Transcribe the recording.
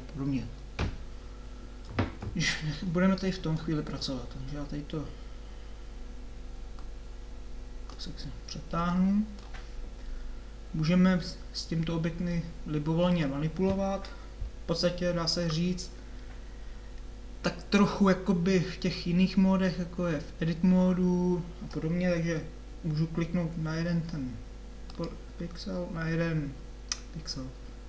pro mě. Budeme tady v tom chvíli pracovat, takže já tady to přetáhnu. Můžeme s tímto objekty libovolně manipulovat. V podstatě dá se říct, tak trochu jakoby v těch jiných módech, jako je v edit módu a podobně, takže můžu kliknout na jeden ten pixel,